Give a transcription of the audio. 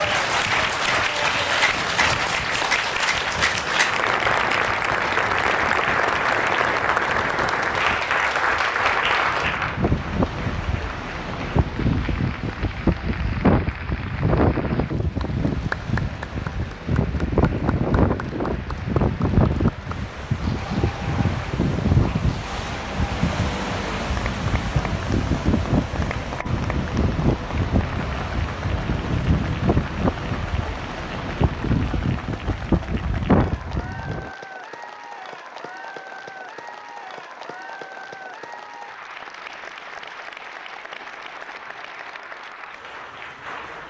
(no speech)